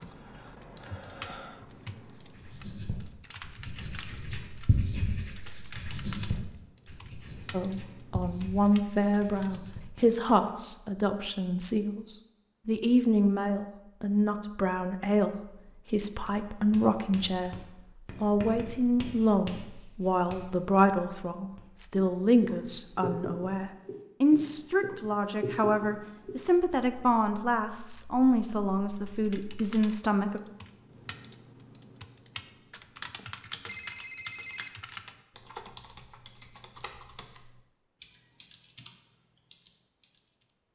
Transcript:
On one fair brow, his heart's adoption seals, the evening mail, a nut-brown ale, his pipe and rocking chair, are waiting long, while the bridal throng still lingers unaware. In strict logic, however, the sympathetic bond lasts only so long as the food is in the stomach of...